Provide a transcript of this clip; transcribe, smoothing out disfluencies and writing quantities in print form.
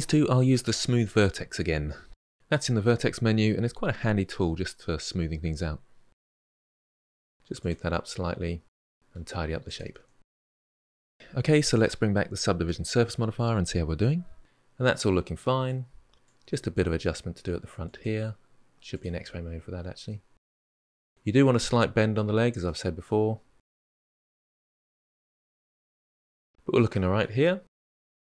2, I'll use the Smooth Vertex again. That's in the Vertex menu, and it's quite a handy tool just for smoothing things out. Just smooth that up slightly and tidy up the shape. Okay, so let's bring back the Subdivision Surface Modifier and see how we're doing. And that's all looking fine. Just a bit of adjustment to do at the front here. Should be an X-ray mode for that actually. You do want a slight bend on the leg, as I've said before. But we're looking alright here.